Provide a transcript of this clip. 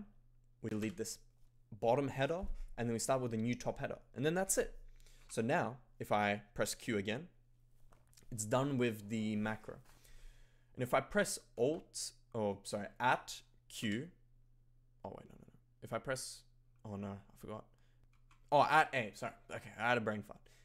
we delete this bottom header, and then we start with a new top header, and then that's it. So now if I press Q again, it's done with the macro. And if I press at Q, if I press, at A, sorry, okay, I had a brain fart.